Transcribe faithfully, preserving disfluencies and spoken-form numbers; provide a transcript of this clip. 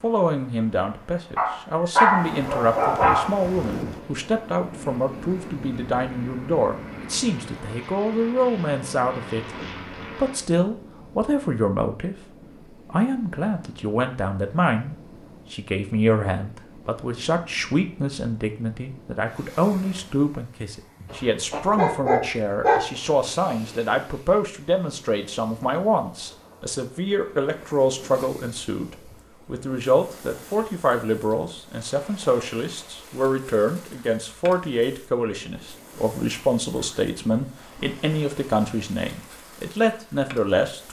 Following him down the passage, I was suddenly interrupted by a small woman, who stepped out from what proved to be the dining room door. It seems to take all the romance out of it. But still, whatever your motive, I am glad that you went down that mine. She gave me her hand, but with such sweetness and dignity that I could only stoop and kiss it. She had sprung from her chair as she saw signs that I proposed to demonstrate some of my wants. A severe electoral struggle ensued, with the result that forty-five liberals and seven socialists were returned against forty-eight coalitionists of responsible statesmen in any of the countries named. It led, nevertheless,